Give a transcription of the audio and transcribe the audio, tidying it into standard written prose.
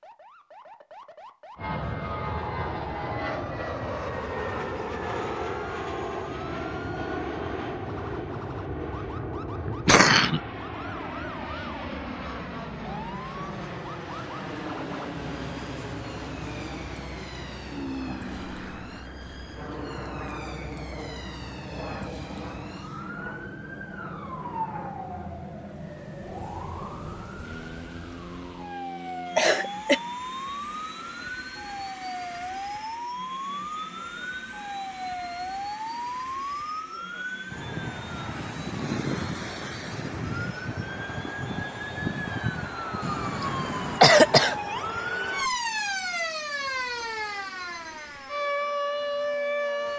(no speech)